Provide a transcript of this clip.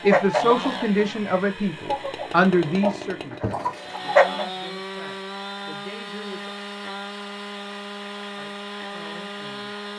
if the social condition of a people under these circumstances